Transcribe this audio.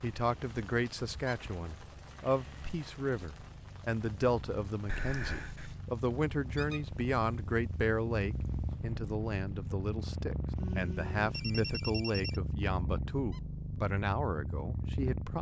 He talked of the Great Saskatchewan, of Peace River, and the delta of the Mackenzie, of the winter journeys beyond Great Bear Lake into the land of the Little Sticks, and the half-mythical lake of Yamba Tooh. But an hour ago she had